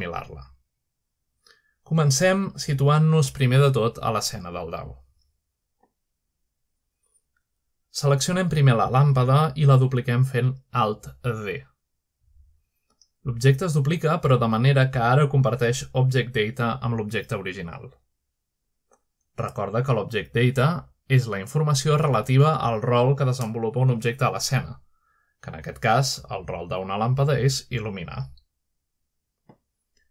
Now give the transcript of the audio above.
assimilar-la. Comencem situant-nos primer de tot a l'escena del dau. Seleccionem primer la làmpada i la dupliquem fent Alt-D. L'objecte es duplica, però de manera que ara comparteix Object Data amb l'objecte original. Recorda que l'Object Data és la informació relativa al rol que desenvolupa un objecte a l'escena, que en aquest cas el rol d'una làmpada és il·luminar.